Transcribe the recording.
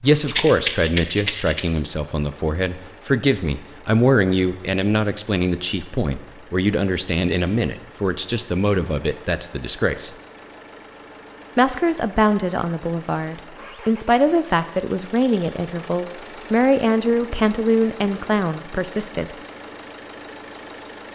"Yes, of course," cried Mitya, striking himself on the forehead. "Forgive me, I'm worrying you and am not explaining the chief point, where you'd understand in a minute, for it's just the motive of it that's the disgrace." Maskers abounded on the boulevard. In spite of the fact that it was raining at intervals, Merry Andrew, Pantaloon, and Clown persisted.